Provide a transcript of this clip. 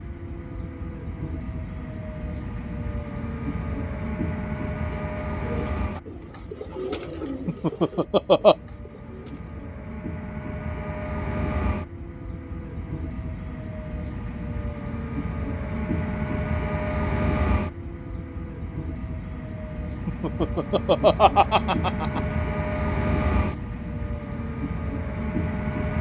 (no speech)